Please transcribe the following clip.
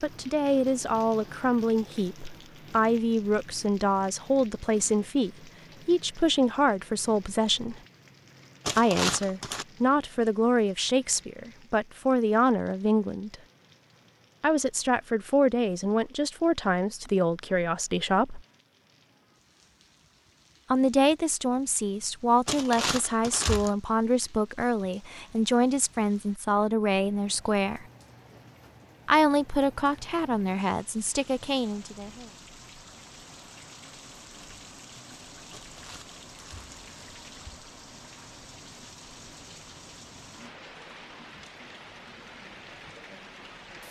but today it is all a crumbling heap. Ivy, rooks, and daws hold the place in fee, each pushing hard for sole possession. I answer, not for the glory of Shakespeare, but for the honor of England. I was at Stratford 4 days and went just 4 times to the old curiosity shop. On the day the storm ceased, Walter left his high stool and ponderous book early and joined his friends in solid array in their square. I only put a cocked hat on their heads and stick a cane into their hair.